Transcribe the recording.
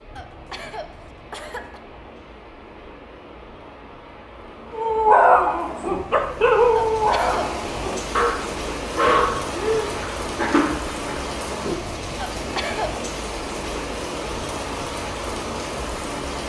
(no speech)